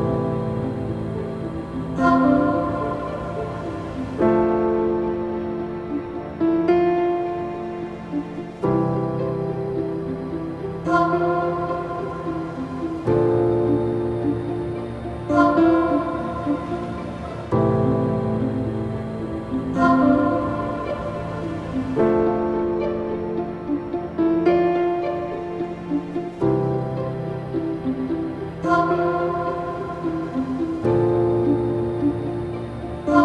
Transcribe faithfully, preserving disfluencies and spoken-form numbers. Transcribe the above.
(no speech)